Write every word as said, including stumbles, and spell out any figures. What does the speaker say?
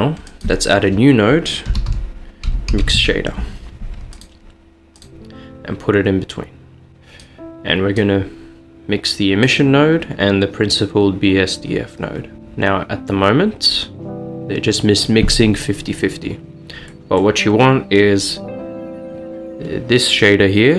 Let's add a new node, mix shader, and put it in between. And we're gonna mix the emission node and the principled B S D F node. Now at the moment, they're just mixing fifty fifty. But what you want is this shader here